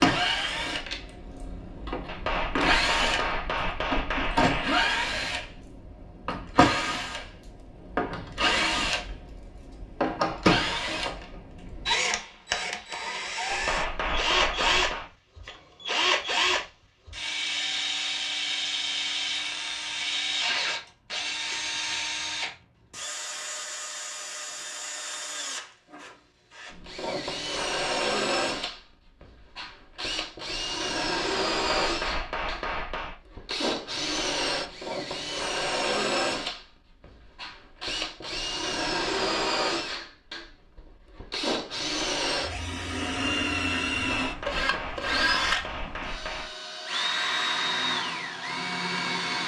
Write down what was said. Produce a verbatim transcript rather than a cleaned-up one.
(no speech)